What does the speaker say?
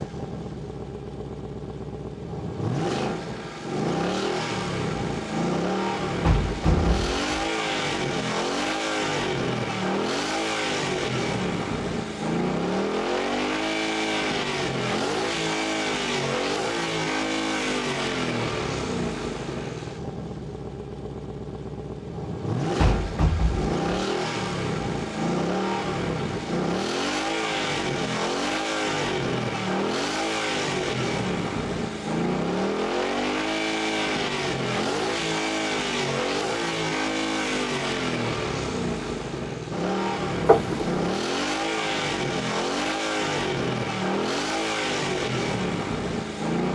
(no speech)